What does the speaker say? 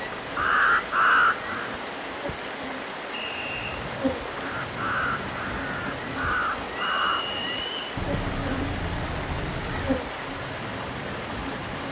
(no speech)